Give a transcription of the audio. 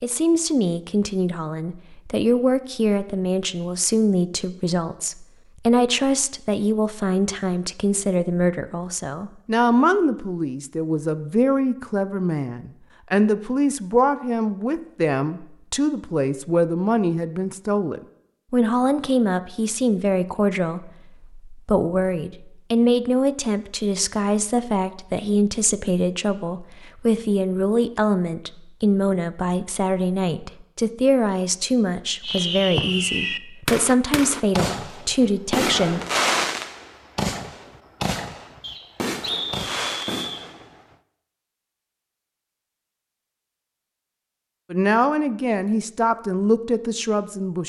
It seems to me, continued Holland, that your work here at the mansion will soon lead to results, and I trust that you will find time to consider the murder also. Now, among the police, there was a very clever man, and the police brought him with them to the place where the money had been stolen. When Holland came up, he seemed very cordial, but worried, and made no attempt to disguise the fact that he anticipated trouble with the unruly element in Mona by Saturday night. To theorize too much was very easy, but sometimes fatal to detection. But now and again he stopped and looked at the shrubs and bushes.